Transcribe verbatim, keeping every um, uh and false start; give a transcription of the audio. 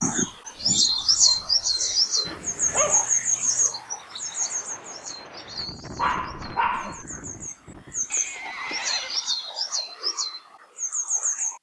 (no speech)